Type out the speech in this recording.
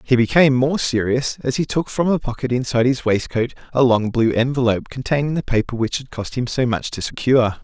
He became more serious as he took from a pocket inside his waistcoat a long blue envelope containing the paper which had cost him so much to secure.